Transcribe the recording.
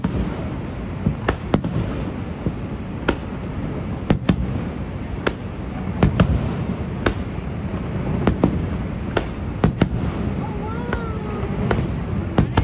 (no speech)